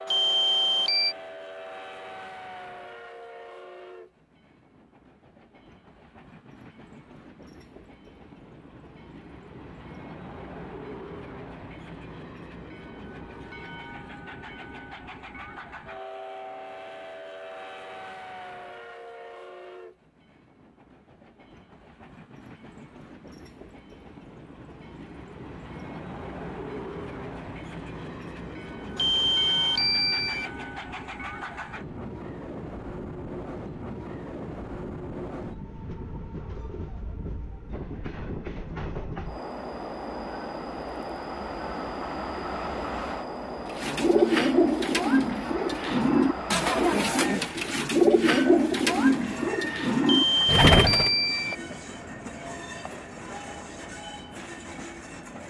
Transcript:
(no speech)